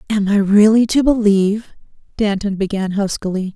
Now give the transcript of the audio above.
Am I really to believe, Danton began huskily,